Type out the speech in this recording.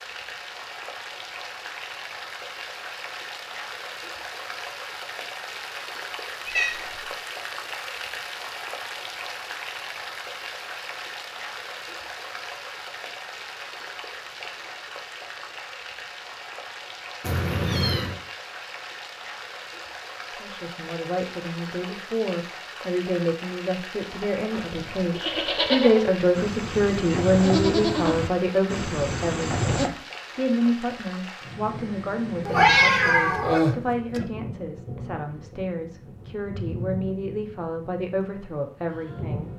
The right footing the day before, every day making me less fit to bear any other case. 2 days of joyful security were immediately followed by the overthrow of everything. He had many partners, walked in the garden with him especially, divided her dances, sat on the stairs. Security were immediately followed by the overthrow of everything.